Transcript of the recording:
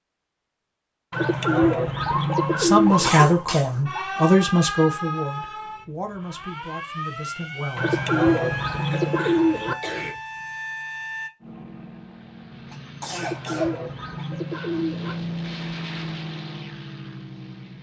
Some must gather corn, others must go for wood. Water must be brought from the distant wells.